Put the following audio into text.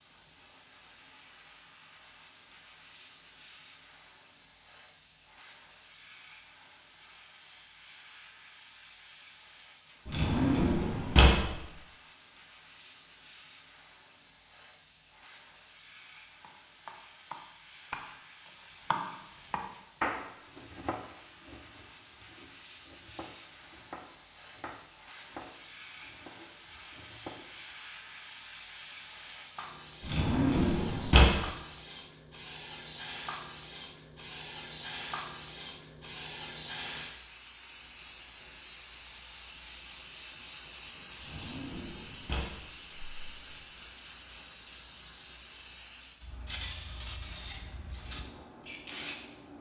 (no speech)